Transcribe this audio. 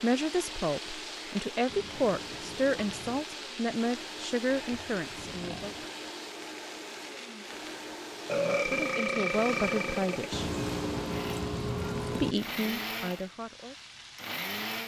Measure this pulp. Into every quart, stir in salt, nutmeg, sugar, and currants in your book. Put it into a well-buttered pie dish. To be eaten either hot or